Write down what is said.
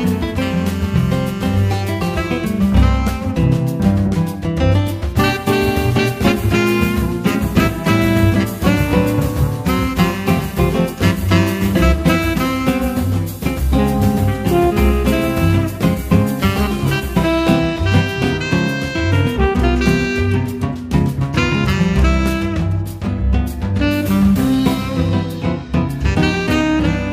(no speech)